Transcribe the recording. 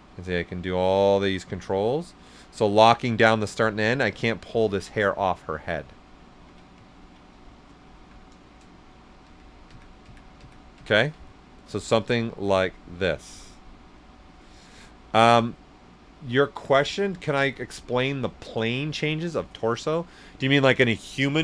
You can see I can do all these controls. So locking down the start and end, I can't pull this hair off her head. Okay? So something like this. Your question, can I explain the plane changes of torso? Do you mean like in a human